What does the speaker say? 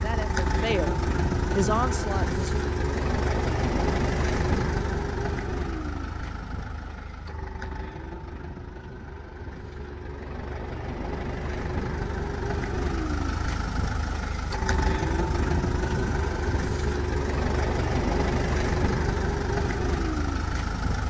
That effort failed. His onslaught was...